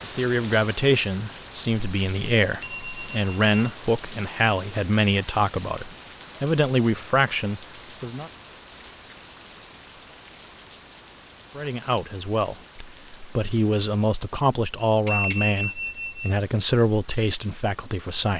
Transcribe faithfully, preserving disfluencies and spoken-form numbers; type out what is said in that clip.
The theory of gravitation seemed to be in the air, and Wren, Hooke, and Halley had many a talk about it. Evidently refraction was not spreading out as well, but he was a most accomplished all-round man, and had a considerable taste and faculty for science.